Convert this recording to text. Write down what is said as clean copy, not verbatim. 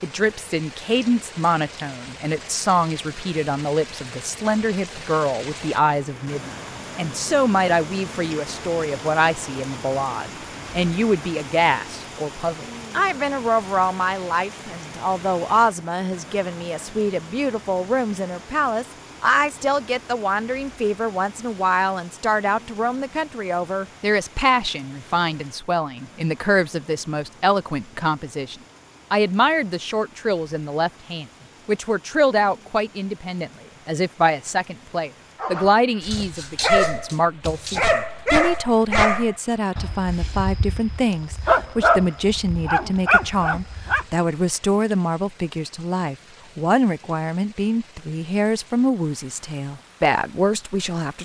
It drips in cadenced monotone, and its song is repeated on the lips of the slender-hipped girl with the eyes of midnight. And so might I weave for you a story of what I see in the ballade, and you would be aghast or puzzled. I've been a rover all my life, and although Ozma has given me a suite of beautiful rooms in her palace, I still get the wandering fever once in a while and start out to roam the country over. There is passion, refined and swelling, in the curves of this most eloquent composition. I admired the short trills in the left hand, which were trilled out quite independently, as if by a second player. The gliding ease of the cadence marked dulcition. Then he told how he had set out to find the 5 different things which the magician needed to make a charm that would restore the marble figures to life. One requirement being 3 hairs from a Woozy's tail. Bad. Worst, we shall have to